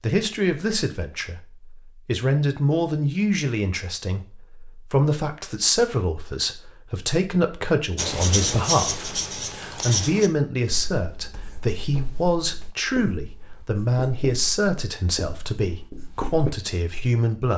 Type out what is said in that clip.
The history of this adventure is rendered more than usually interesting from the fact that several authors have taken up cudgels on his behalf and vehemently assert that he was truly the man he asserted himself to be. Quantity of human blood